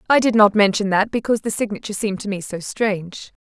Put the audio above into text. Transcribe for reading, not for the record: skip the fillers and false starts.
I did not mention that because the signature seemed to me so strange.